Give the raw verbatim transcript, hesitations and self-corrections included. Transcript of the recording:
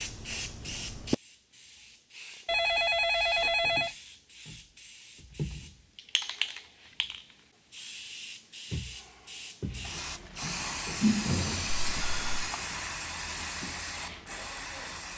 (no speech)